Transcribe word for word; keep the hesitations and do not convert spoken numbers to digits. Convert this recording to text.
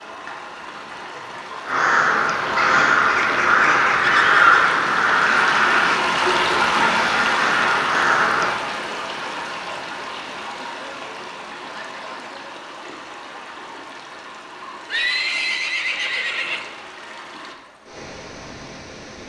(no speech)